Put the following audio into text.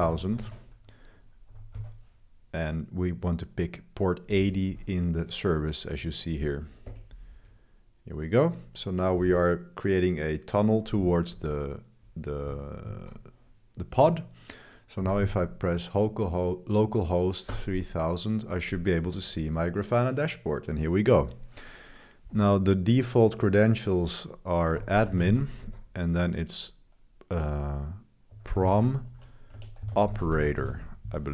1000. And we want to pick port 80 in the service, as you see here. Here we go. So now we are creating a tunnel towards the pod. So now if I press localhost 3000, I should be able to see my Grafana dashboard. And here we go. Now the default credentials are admin, and then it's prom operator.